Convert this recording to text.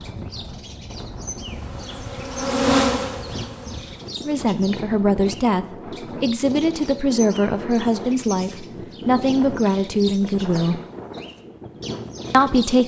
Resentment for her brother's death exhibited to the preserver of her husband's life nothing but gratitude and goodwill. Not be taken